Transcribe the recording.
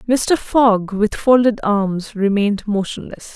Mr. Fogg, with folded arms, remained motionless.